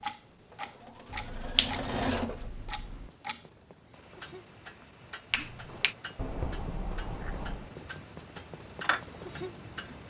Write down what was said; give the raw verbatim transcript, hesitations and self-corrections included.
(no speech)